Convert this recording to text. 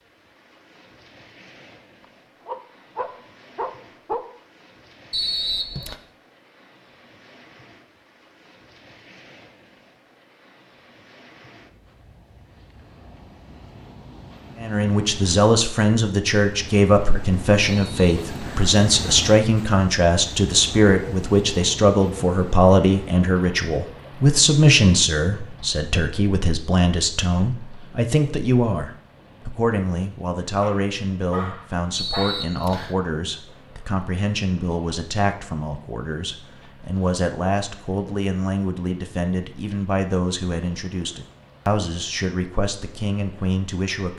In which the zealous friends of the Church gave up her confession of faith presents a striking contrast to the spirit with which they struggled for her polity and her ritual. "With submission, sir," said Turkey with his blandest tone, "I think that you are." Accordingly, while the Toleration Bill found support in all quarters, the Comprehension Bill was attacked from all quarters, and was at last coldly and languidly defended even by those who had introduced it. Houses should request the King and Queen to issue a